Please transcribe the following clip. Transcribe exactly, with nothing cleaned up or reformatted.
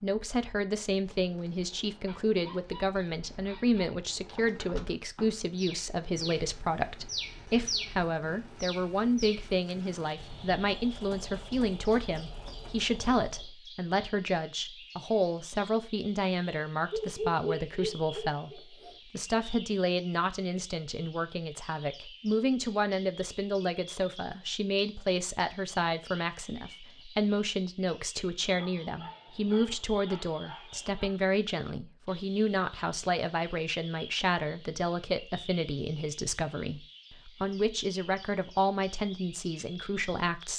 Noakes had heard the same thing when his chief concluded with the government an agreement which secured to it the exclusive use of his latest product. If, however, there were one big thing in his life that might influence her feeling toward him, he should tell it, and let her judge. A hole several feet in diameter marked the spot where the crucible fell. The stuff had delayed not an instant in working its havoc. Moving to one end of the spindle-legged sofa, she made place at her side for Maxineff, and motioned Noakes to a chair near them. He moved toward the door, stepping very gently, for he knew not how slight a vibration might shatter the delicate affinity in his discovery. On which is a record of all my tendencies and crucial acts